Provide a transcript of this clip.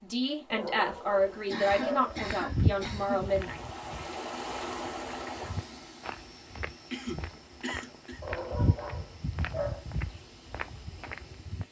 D and F are agreed that I cannot hold out beyond tomorrow midnight.